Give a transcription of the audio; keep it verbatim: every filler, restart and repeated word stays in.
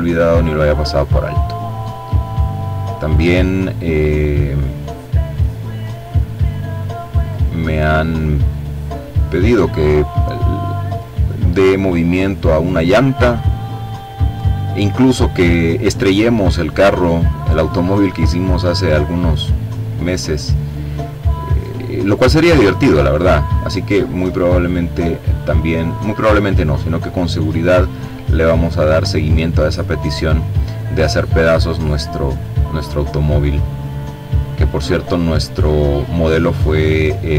olvidado ni lo haya pasado por alto. También eh, me han pedido que dé movimiento a una llanta, e incluso que estrellemos el carro, el automóvil que hicimos hace algunos meses, eh, lo cual sería divertido, la verdad. Así que muy probablemente también, muy probablemente no, sino que con seguridad le vamos a dar seguimiento a esa petición de hacer pedazos nuestro, nuestro automóvil, que por cierto nuestro modelo fue eh,